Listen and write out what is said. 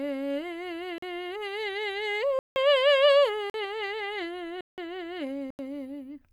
(no speech)